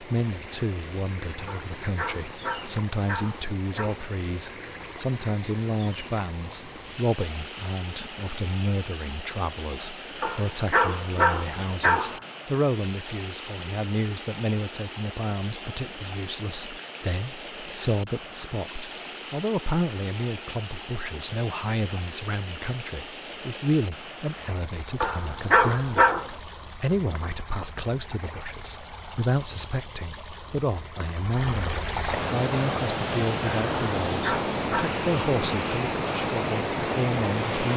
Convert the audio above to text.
Many, too, wandered over the country, sometimes in 2s or 3s, sometimes in large bands, robbing and often murdering travellers, or attacking lonely houses. The Roland refused, for he had news that many were taking up arms, but it was useless. Then he saw that the spot, although apparently a mere clump of bushes no higher than the surrounding country, was really an elevated hillock of ground. Anyone might have passed close to the bushes, without suspecting, but on lay a mangoes, riding across the fields without the roads, checked their horses to look at the struggle going on between